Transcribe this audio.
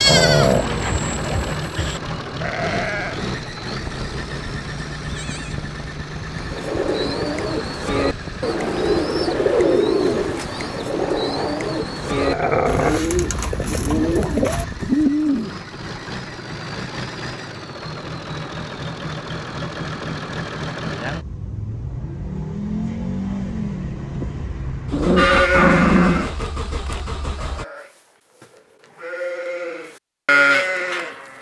(no speech)